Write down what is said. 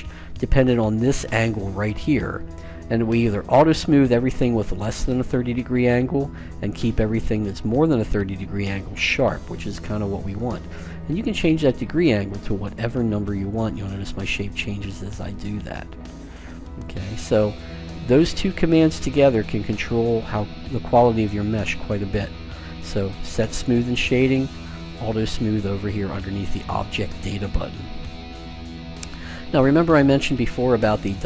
dependent on this angle right here. And we either auto smooth everything with less than a 30-degree angle and keep everything that's more than a 30-degree angle sharp, which is kind of what we want. And you can change that degree angle to whatever number you want. You'll notice my shape changes as I do that. Okay, so those two commands together can control the quality of your mesh quite a bit. So set smooth and shading, auto smooth over here underneath the object data button. Now remember I mentioned before about the